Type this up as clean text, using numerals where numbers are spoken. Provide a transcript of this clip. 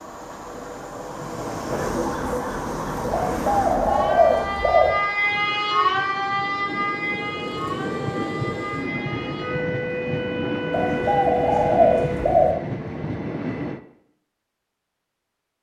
(no speech)